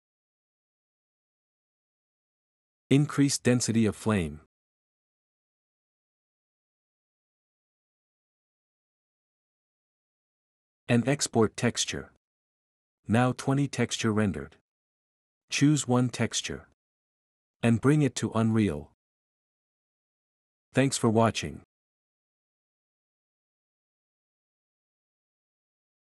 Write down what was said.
Increased density of flame. And export texture. Now 20 texture rendered. Choose one texture. And bring it to Unreal. Thanks for watching.